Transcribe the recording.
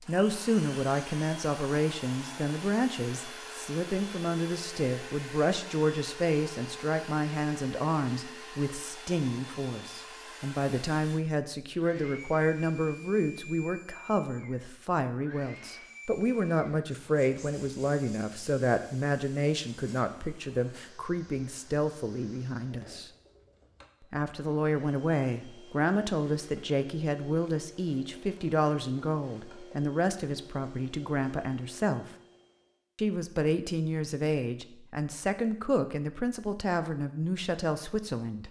No sooner would I commence operations than the branches, slipping from under the stick, would brush George's face and strike my hands and arms with stinging force. And by the time we had secured the required number of roots, we were covered with fiery welts. But we were not much afraid when it was light enough so that imagination could not picture them creeping stealthily behind us. After the lawyer went away, Grandma told us that Jakey had willed us each $50 in gold and the rest of his property to Grandpa and herself. She was but 18 years of age and second cook in the principal tavern of Neuchâtel, Switzerland.